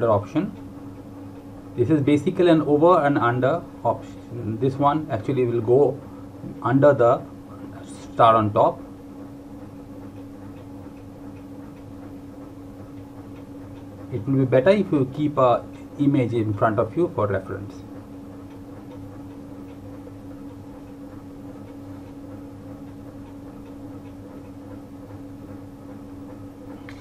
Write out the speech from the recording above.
option. This is basically an over and under option. This one actually will go under the star on top. It will be better if you keep a image in front of you for reference.